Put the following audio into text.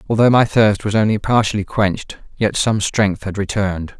Although my thirst was only partially quenched, yet some strength had returned.